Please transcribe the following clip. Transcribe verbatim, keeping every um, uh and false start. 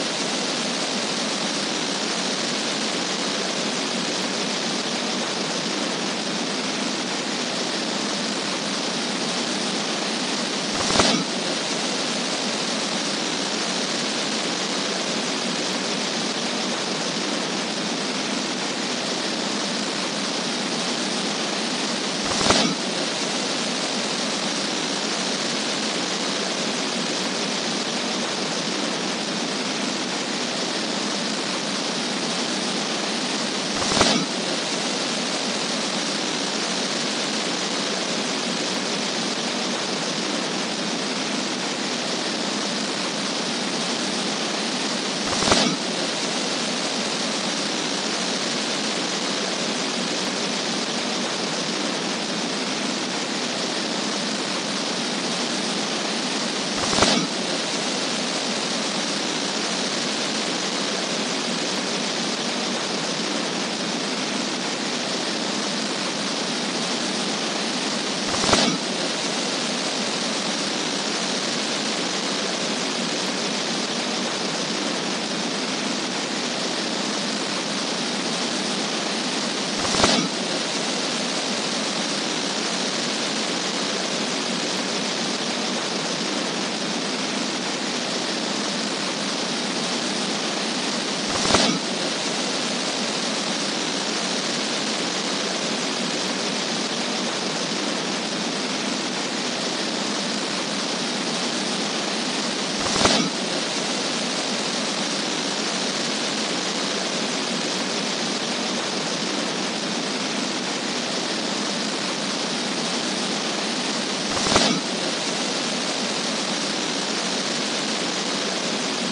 (no speech)